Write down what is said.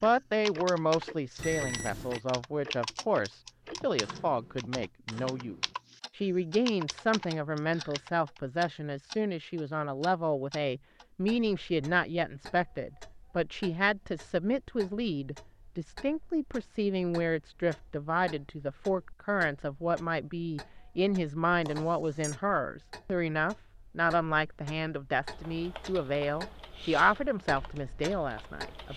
but they were mostly sailing vessels, of which, of course, Phileas Fogg could make no use. She regained something of her mental self-possession as soon as she was on a level with a meaning she had not yet inspected, but she had to submit to his lead, distinctly perceiving where its drift divided to the forked currents of what might be in his mind and what was in hers. Sure enough, not unlike the hand of destiny to avail, she offered himself to Miss Dale last night.